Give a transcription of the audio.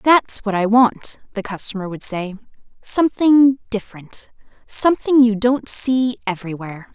"That's what I want," the customer would say. "Something different. Something you don't see everywhere."